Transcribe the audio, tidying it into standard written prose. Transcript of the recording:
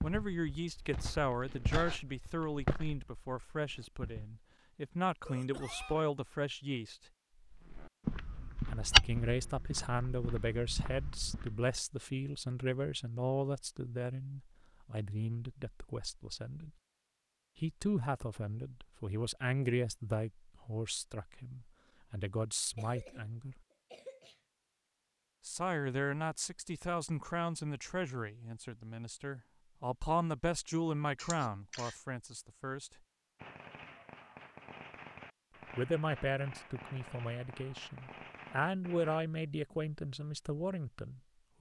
Whenever your yeast gets sour, the jar should be thoroughly cleaned before fresh is put in. If not cleaned, it will spoil the fresh yeast. And as the king raised up his hand over the beggars' heads to bless the fields and rivers and all that stood therein, I dreamed that the quest was ended. He too hath offended, for he was angry as thy horse struck him, and the gods smite anger. Sire, there are not 60,000 crowns in the treasury, answered the minister. I'll pawn the best jewel in my crown, quoth Francis I. Whither my parents took me for my education, and where I made the acquaintance of Mr. Warrington,